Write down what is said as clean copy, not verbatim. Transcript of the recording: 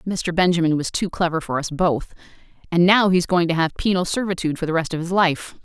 Mr. Benjamin was too clever for us both, and now he's going to have penal servitude for the rest of his life.